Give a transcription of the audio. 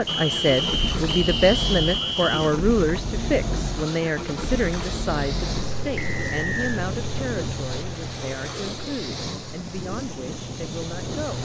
I said, would be the best limit for our rulers to fix when they are considering the size of the state and the amount of territory which they are to include, and beyond which they will not go.